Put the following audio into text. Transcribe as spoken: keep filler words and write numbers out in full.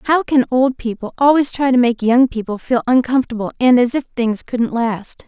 How can old people always try to make young people feel uncomfortable and as if things couldn't last?